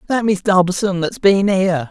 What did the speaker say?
That Miss Dobson that's been here.